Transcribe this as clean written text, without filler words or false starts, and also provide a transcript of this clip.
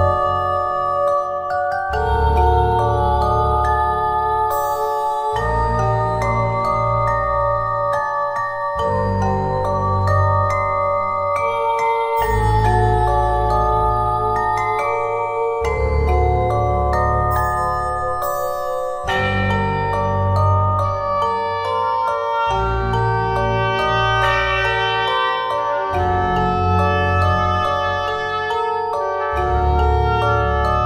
(no speech)